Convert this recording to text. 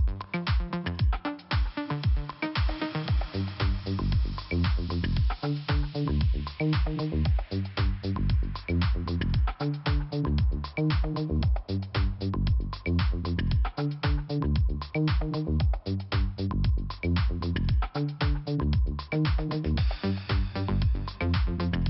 (no speech)